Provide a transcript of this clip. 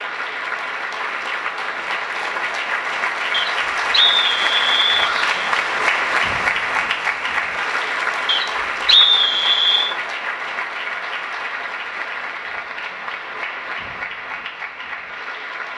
(no speech)